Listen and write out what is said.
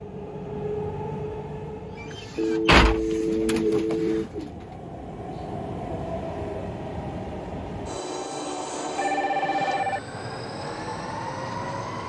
(no speech)